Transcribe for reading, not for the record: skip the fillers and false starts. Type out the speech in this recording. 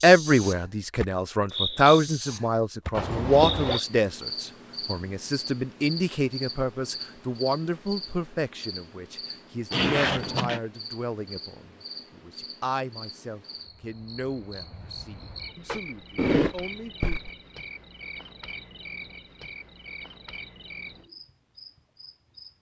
Everywhere these canals run for thousands of miles across waterless deserts, forming a system and indicating a purpose, the wonderful perfection of which he is never tired of dwelling upon, which I myself can nowhere perceive. Absolutely, the only proof.